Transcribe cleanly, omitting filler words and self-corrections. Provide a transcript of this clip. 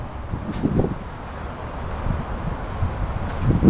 (no speech)